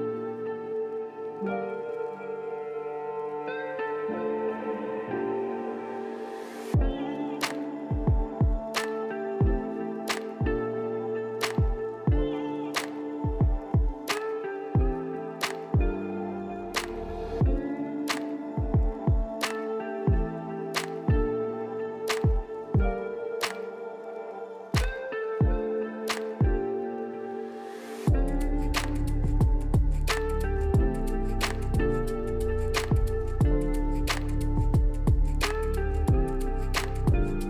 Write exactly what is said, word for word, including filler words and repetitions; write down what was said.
(no speech)